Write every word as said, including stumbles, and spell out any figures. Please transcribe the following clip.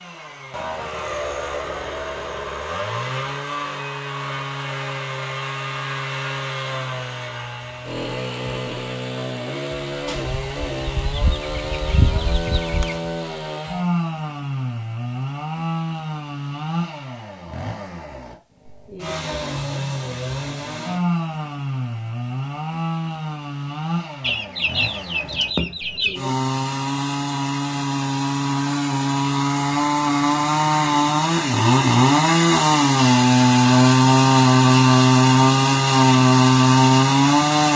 (no speech)